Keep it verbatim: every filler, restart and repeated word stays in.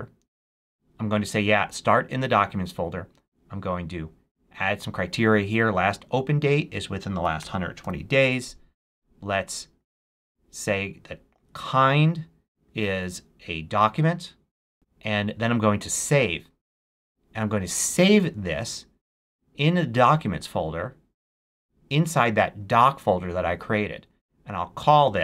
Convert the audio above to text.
I'm going to say, yeah, start in the Documents folder. I'm going to add some criteria here. Last open date is within the last one hundred twenty days. Let's say that kind is a document. And then I'm going to save. And I'm going to save this in the Documents folder inside that doc folder that I created. And I'll call this